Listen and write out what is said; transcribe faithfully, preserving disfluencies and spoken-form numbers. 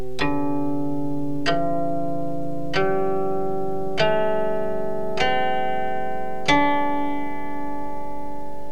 (no speech)